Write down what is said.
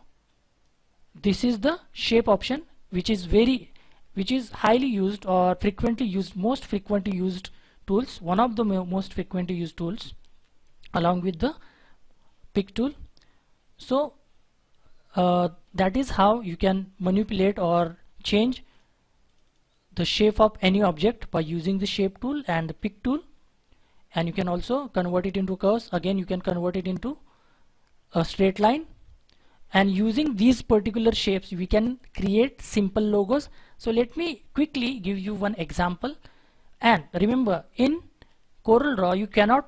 This is the shape option, which is highly used or frequently used, most frequently used tools, one of the most frequently used tools, along with the pick tool. So that is how you can manipulate or change the shape of any object by using the shape tool and the pick tool. And you can also convert it into curves. Again, you can convert it into a straight line, and using these particular shapes we can create simple logos. So let me quickly give you one example. And remember, in CorelDRAW you cannot